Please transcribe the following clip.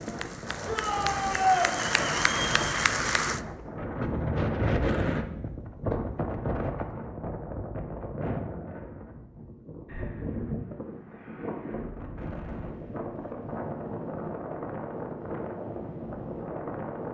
(no speech)